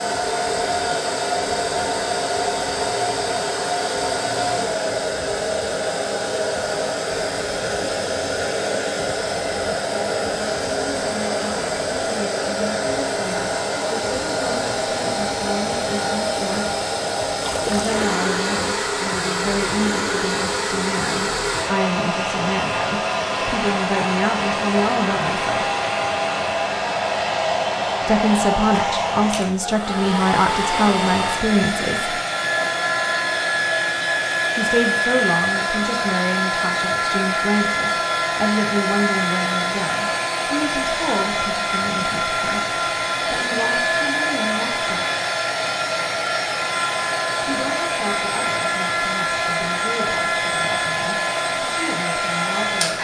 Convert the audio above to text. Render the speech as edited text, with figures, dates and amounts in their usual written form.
Dekan Stepanich also instructed me how I ought to tell of my experiences. He stayed so long that Princess Mary and Natasha exchanged glances, evidently wondering where I had gone, and they could tell Princess Mary was upset that we lost her money in Russia. She brought herself to others not so much to be agreeable to the She had no time at all.